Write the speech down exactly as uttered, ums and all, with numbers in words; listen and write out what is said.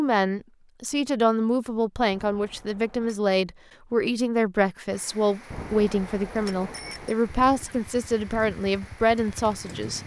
men, seated on the movable plank on which the victim is laid, were eating their breakfasts while waiting for the criminal. Their repast consisted apparently of bread and sausages.